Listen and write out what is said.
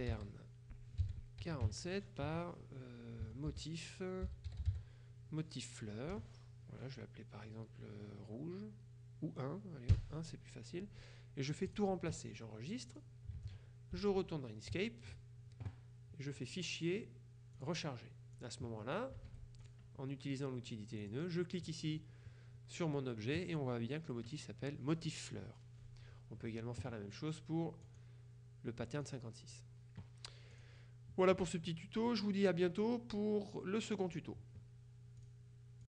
47 par motif fleur. Voilà, je vais appeler par exemple rouge ou 1. Allez, 1 c'est plus facile. Et je fais tout remplacer. J'enregistre. Je retourne dans Inkscape. Je fais fichier, recharger. À ce moment-là, en utilisant l'outil éditer les nœuds, je clique ici sur mon objet et on voit bien que le motif s'appelle motif fleur. On peut également faire la même chose pour le pattern 56. Voilà pour ce petit tuto. Je vous dis à bientôt pour le second tuto.